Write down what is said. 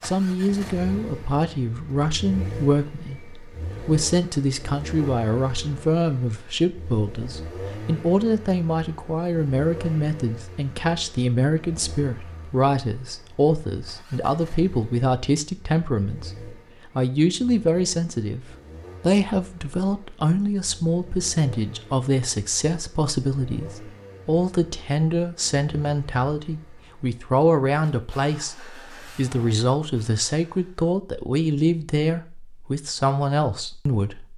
Some years ago, a party of Russian workmen were sent to this country by a Russian firm of shipbuilders in order that they might acquire American methods and catch the American spirit. Writers, authors, and other people with artistic temperaments are usually very sensitive. They have developed only a small percentage of their success possibilities. All the tender sentimentality we throw around a place is the result of the sacred thought that we lived there with someone else. Inward.